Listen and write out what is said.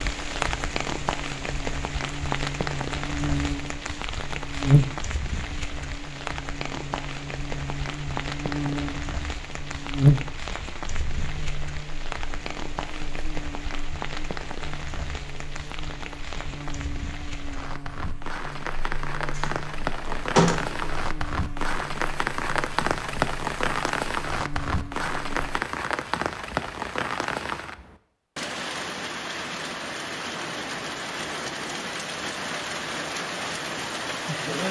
(no speech)